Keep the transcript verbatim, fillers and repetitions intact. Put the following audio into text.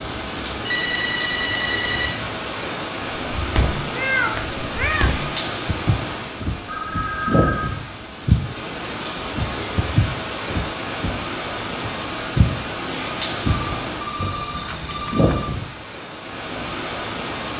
(no speech)